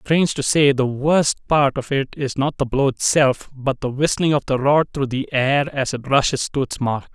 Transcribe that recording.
Strange to say, the worst part of it is not the blow itself, but the whistling of the rod through the air as it rushes to its mark.